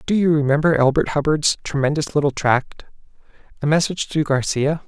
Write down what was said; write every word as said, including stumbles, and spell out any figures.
Do you remember Elbert Hubbard's tremendous little tract, A Message to Garcia?